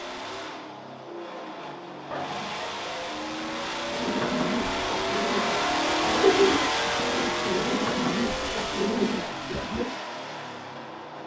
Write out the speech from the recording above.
(no speech)